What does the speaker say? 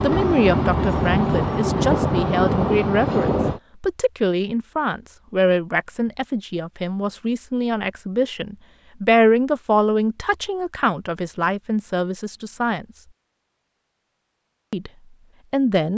The memory of Dr. Franklin is justly held in great reverence, particularly in France, where a waxen effigy of him was recently on exhibition, bearing the following touching account of his life and services to science. And then,